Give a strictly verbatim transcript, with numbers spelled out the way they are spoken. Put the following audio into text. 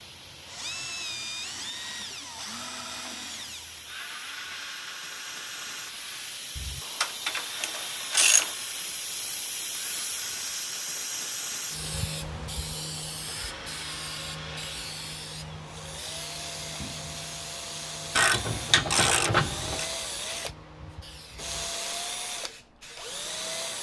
(no speech)